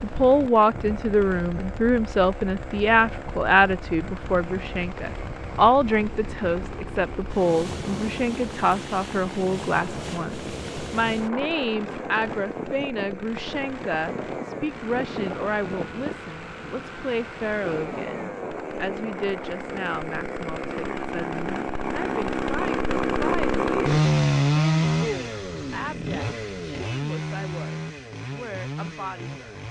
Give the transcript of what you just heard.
The Pole walked into the room and threw himself in a theatrical attitude before Grushenka. All drank the toast except the Poles, and Grushenka tossed off her whole glass at once. "My name's Agrafena Grushenka. Speak Russian or I won't listen. Let's play Pharaoh again." "As we did just now," Maximov said suddenly. "I've been crying for 5 years. Abject, shameless I was. We're a bodyguard."